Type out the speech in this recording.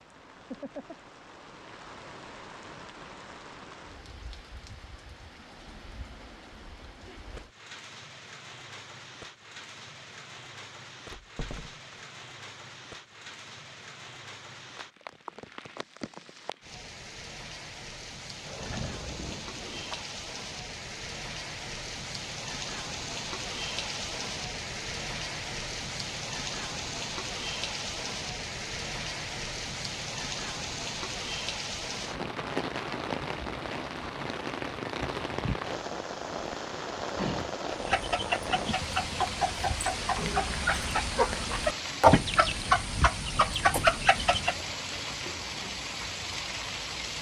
(no speech)